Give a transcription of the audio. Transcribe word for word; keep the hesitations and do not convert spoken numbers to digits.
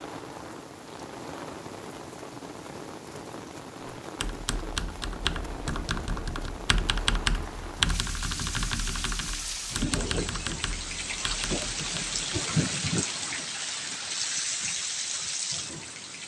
(no speech)